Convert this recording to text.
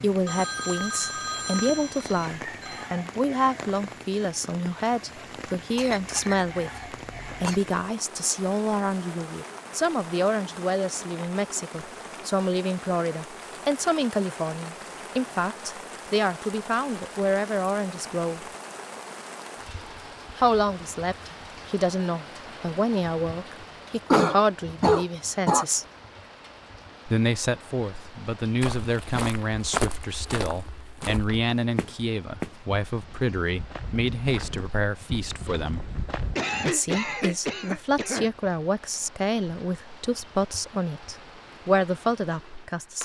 You will have wings and be able to fly, and will have long feelers on your head to hear and to smell with, and big eyes to see all around you with. Some of the orange dwellers live in Mexico, some live in Florida, and some in California. In fact, they are to be found wherever oranges grow. How long he slept, he doesn't know, but when he awoke, he could hardly believe his senses. Then they set forth, but the news of their coming ran swifter still, and Rhiannon and Kieva, wife of Pryderi, made haste to prepare a feast for them. The sea is the flat circular wax scale with 2 spots on it, where the folded up casts